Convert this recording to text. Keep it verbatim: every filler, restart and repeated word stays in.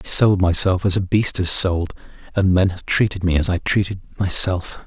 I sold myself as a beast is sold, and men have treated me as I treated myself.